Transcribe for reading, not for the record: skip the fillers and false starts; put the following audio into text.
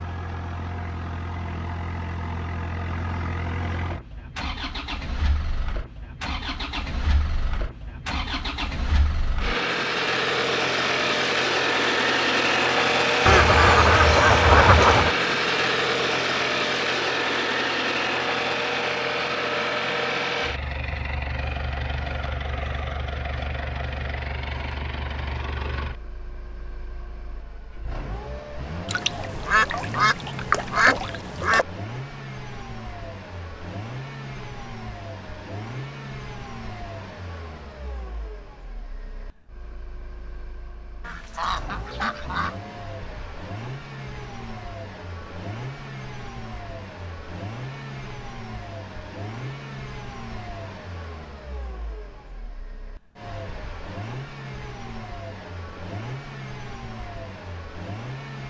(no speech)